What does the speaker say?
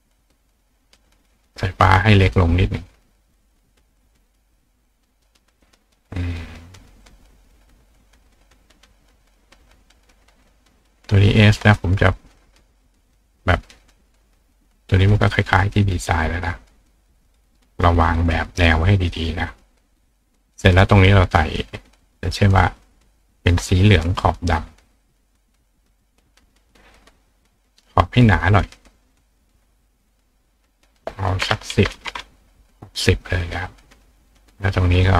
สายฟ้าให้เล็กลงนิดหนึ่งตัวนี้ S นะผมจะแบบตัวนี้มันก็คล้ายๆที่ดีไซน์แล้วนะเราวางแบบแนวให้ดีๆนะเสร็จแล้วตรงนี้เราใส่เช่นว่าเป็นสีเหลืองขอบดำขอบให้หนาหน่อยเอาสัก10เลยครับแล้วตรงนี้ก็